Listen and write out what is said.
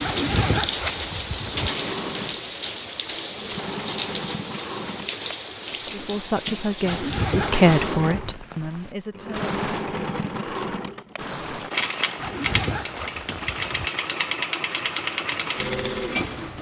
Before such of her guests as cared for it, is a term.